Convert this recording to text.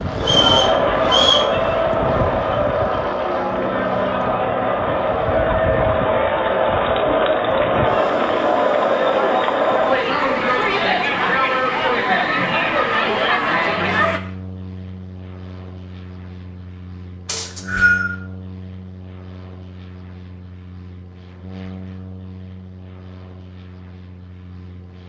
(no speech)